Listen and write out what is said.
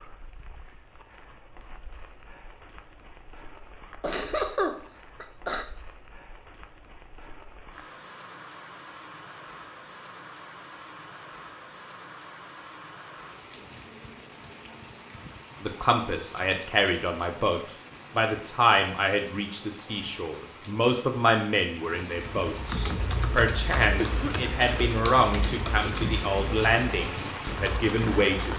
The compass I had carried on my boat. By the time I had reached the seashore, most of my men were in their boats. Perchance it had been wrong to come to the old landing, had given way to